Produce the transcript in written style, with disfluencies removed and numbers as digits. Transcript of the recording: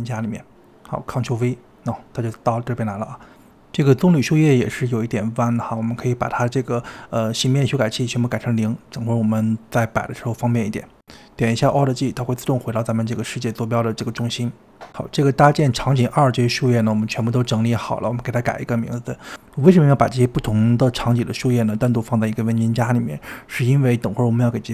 夹里面。好 ，Ctrl V， 它就到这边来了啊。这个棕榈树叶也是有一点弯哈，我们可以把它这个形面修改器全部改成0，等会儿我们在摆的时候方便一点。点一下 Alt G， 它会自动回到咱们这个世界坐标的这个中心。好，这个搭建场景2这些树叶呢，我们全部都整理好了，我们给它改一个名字。为什么要把这些不同的场景的树叶呢单独放在一个文件夹里面？是因为等会儿我们要给这些